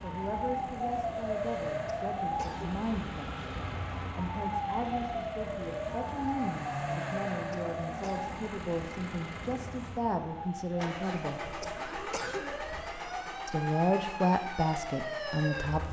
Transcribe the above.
For whoever is possessed by a devil judges what the mind thinks, and counts avarice and filthy of such a mean as many who are themselves capable of something just as bad will consider incredible. The large flat basket on the top